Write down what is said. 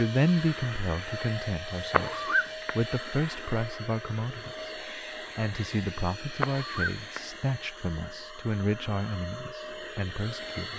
to then be compelled to content ourselves with the first price of our commodities, and to see the profits of our trade snatched from us to enrich our enemies and persecutors.